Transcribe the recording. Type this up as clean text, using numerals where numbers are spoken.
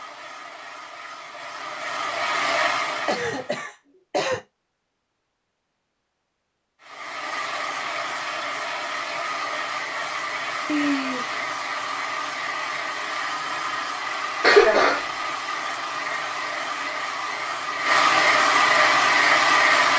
Yeah.